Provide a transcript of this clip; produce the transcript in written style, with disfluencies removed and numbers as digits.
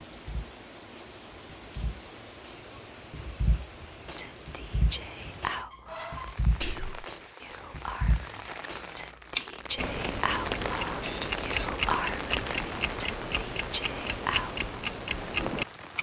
to DJ Outlaw. You are listening to DJ Outlaw. You are listening to DJ Outlaw.